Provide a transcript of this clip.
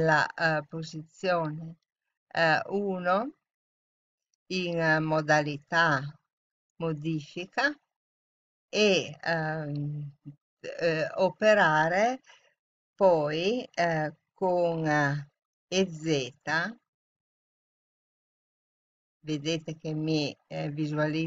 la posizione 1 in modalità modifica e operare poi con EZ. Vedete che mi visualizza